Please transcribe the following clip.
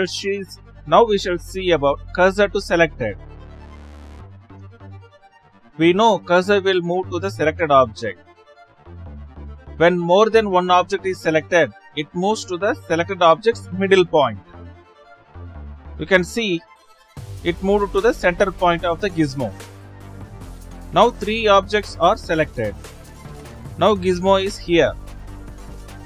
sheets. Now we shall see about cursor to selected. We know cursor will move to the selected object. When more than one object is selected, it moves to the selected object's middle point. You can see it moved to the center point of the gizmo. Now 3 objects are selected. Now gizmo is here.